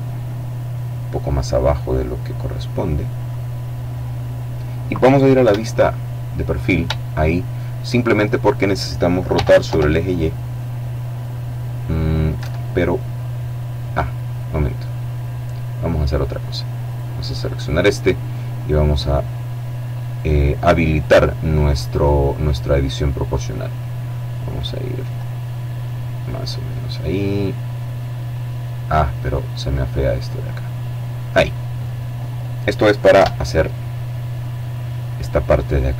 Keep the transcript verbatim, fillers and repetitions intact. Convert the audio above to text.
un poco más abajo de lo que corresponde. Y vamos a ir a la vista de perfil, ahí, simplemente porque necesitamos rotar sobre el eje Y. Mm, pero, ah, momento, vamos a hacer otra cosa. Vamos a seleccionar este y vamos a eh, habilitar nuestro, nuestra edición proporcional. Vamos a ir más o menos ahí. Ah, pero se me afea esto de acá. Ahí. Esto es para hacer esta parte de acá.